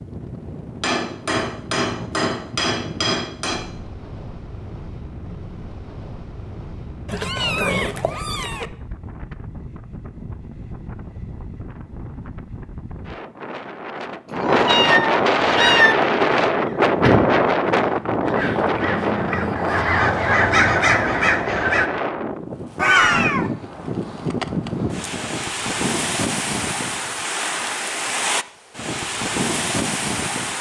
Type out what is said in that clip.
(no speech)